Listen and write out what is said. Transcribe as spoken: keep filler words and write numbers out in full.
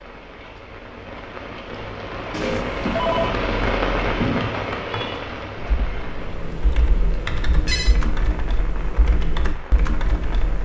(no speech)